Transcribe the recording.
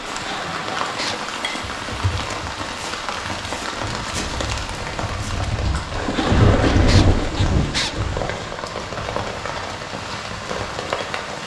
(no speech)